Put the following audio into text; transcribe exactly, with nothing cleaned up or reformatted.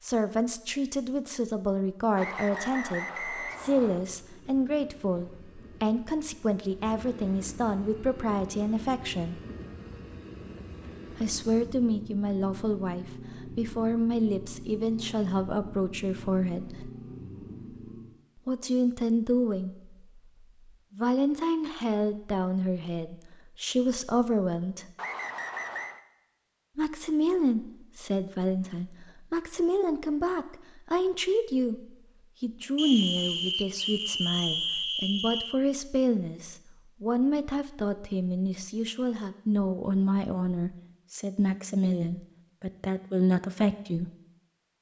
Servants treated with suitable regard are attentive, zealous, and grateful, and consequently everything is done with propriety and affection. I swear to make you my lawful wife before my lips even shall have approached your forehead. What do you intend doing?" Valentine held down her head. She was overwhelmed. "Maximilian," said Valentine, "Maximilian, come back, I entreat you." He drew near with a sweet smile, and but for his paleness, one might have thought him in his usual happy. "No, on my honor," said Maximilian, "but that will not affect you."